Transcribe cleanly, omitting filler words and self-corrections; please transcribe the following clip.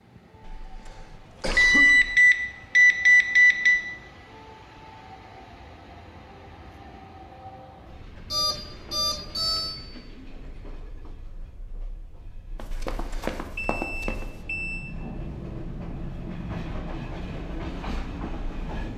(no speech)